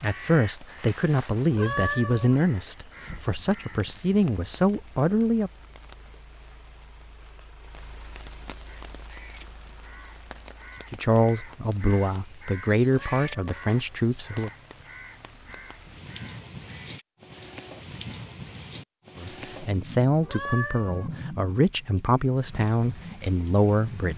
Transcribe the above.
At first they could not believe that he was in earnest, for such a proceeding was so utterly to Charles of Blois. The greater part of the French troops who were and sailed to Quimperle, a rich and populous town in Lower Britain.